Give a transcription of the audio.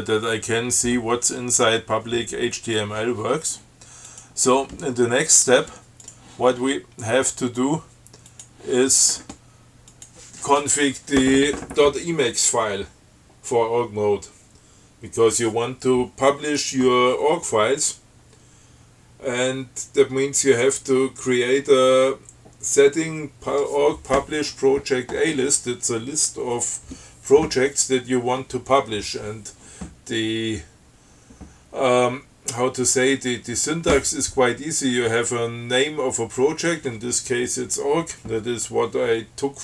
that I can see what's inside public HTML works. So in the next step, what we have to do is config the .emacs file for org mode, because you want to publish your org files, and that means you have to create a setting org publish project A list. It's a list of projects that you want to publish, and the the syntax is quite easy. You have a name of a project, in this case it's org, that is what I took